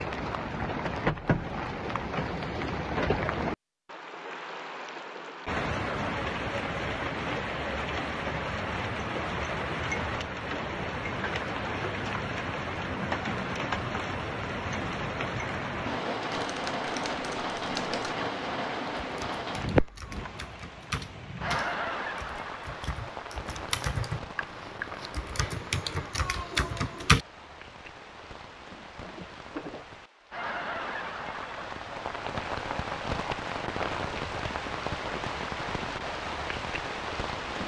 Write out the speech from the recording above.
(no speech)